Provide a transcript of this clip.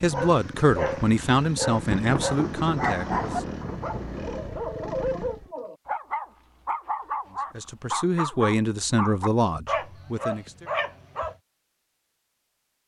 His blood curdled when he found himself in absolute contact with as to pursue his way into the center of the lodge with an exterior.